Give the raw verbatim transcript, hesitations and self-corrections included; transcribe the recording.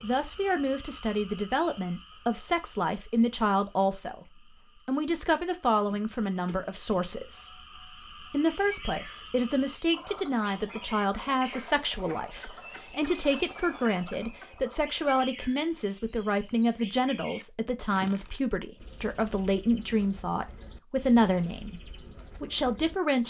Thus we are moved to study the development of sex life in the child also, and we discover the following from a number of sources. In the first place, it is a mistake to deny that the child has a sexual life, and to take it for granted that sexuality commences with the ripening of the genitals at the time of puberty, or of the latent dream thought, with another name, which shall differentiate